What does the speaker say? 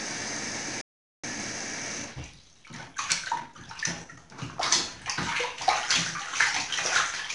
(no speech)